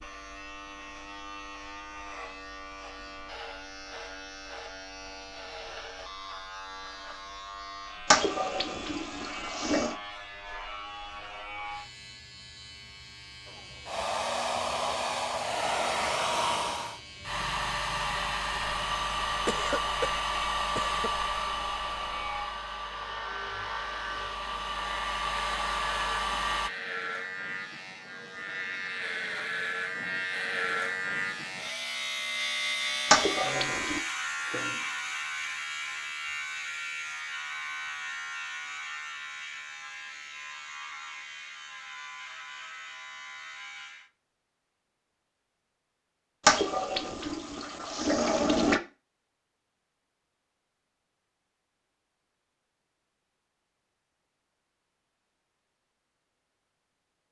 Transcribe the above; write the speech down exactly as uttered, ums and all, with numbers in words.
(no speech)